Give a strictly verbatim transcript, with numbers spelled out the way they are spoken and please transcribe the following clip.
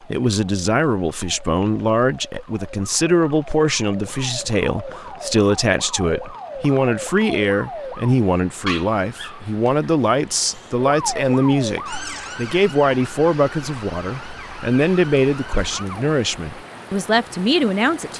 It was a desirable fishbone, large, with a considerable portion of the fish's tail still attached to it. He wanted free air, and he wanted free life. He wanted the lights, the lights and the music. They gave Whitey four buckets of water, and then debated the question of nourishment. It was left to me to announce it to